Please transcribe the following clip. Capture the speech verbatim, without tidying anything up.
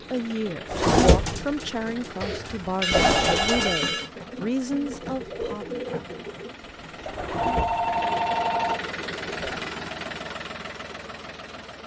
A year. Walked from Charing Cross to Barnet every day. Reasons of poverty.